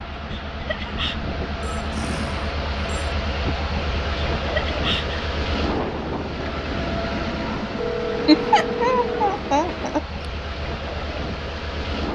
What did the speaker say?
(no speech)